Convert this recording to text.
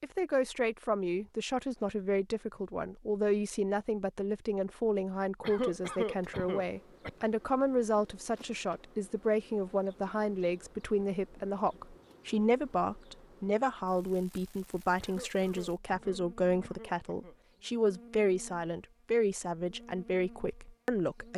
If they go straight from you, the shot is not a very difficult one, although you see nothing but the lifting and falling hindquarters as they canter away. And a common result of such a shot is the breaking of one of the hind legs between the hip and the hock. She never barked, never howled when beaten for biting strangers or Kaffirs or going for the cattle. She was very silent, very savage, and very quick. And look